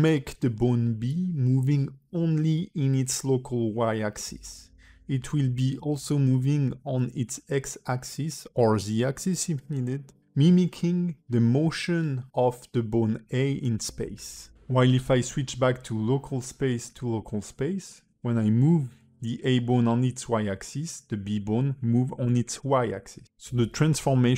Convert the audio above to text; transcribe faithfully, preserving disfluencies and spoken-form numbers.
make the bone B moving only in its local y-axis. It will be also moving on its x-axis or z-axis if needed, mimicking the motion of the bone A in space. While if I switch back to local space to local space, when I move the A bone on its y-axis, the B bone move on its y-axis. So the transformation